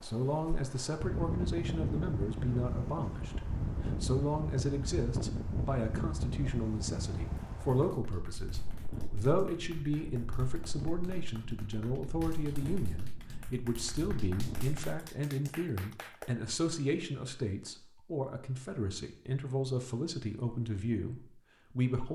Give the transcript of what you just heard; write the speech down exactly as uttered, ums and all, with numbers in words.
so long as the separate organization of the members be not abolished, so long as it exists by a constitutional necessity for local purposes, though it should be in perfect subordination to the general authority of the Union, it would still be, in fact and in theory, an association of states or a confederacy. Intervals of felicity open to view, we behold